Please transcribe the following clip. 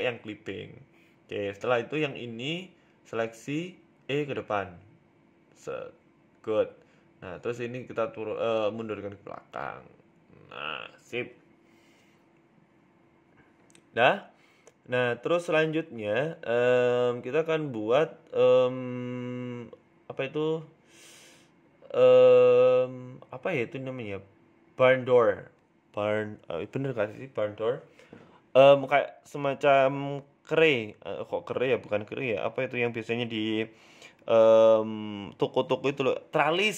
yang clipping. Oke, setelah itu yang ini seleksi E ke depan. Set. Good. Nah, terus ini kita mundurkan ke belakang. Nah, sip. Nah, terus selanjutnya kita akan buat apa ya itu namanya? Barn door. Bener kan sih barn door? Kayak semacam kere. Kok kere ya, bukan kere ya. Apa itu yang biasanya di toko-toko itu loh, tralis